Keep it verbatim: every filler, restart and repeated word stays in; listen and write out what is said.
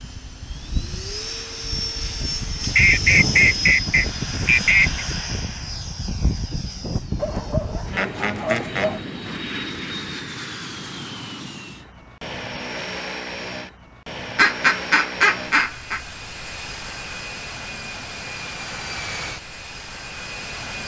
(no speech)